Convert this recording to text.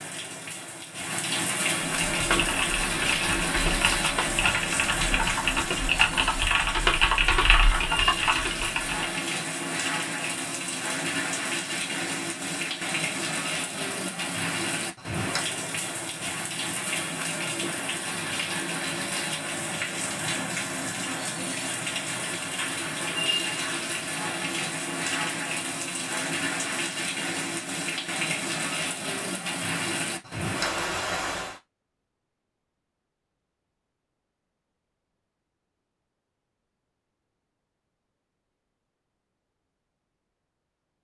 (no speech)